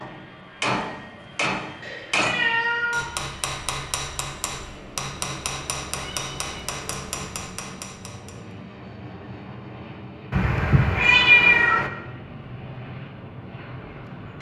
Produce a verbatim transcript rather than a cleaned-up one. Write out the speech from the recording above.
(no speech)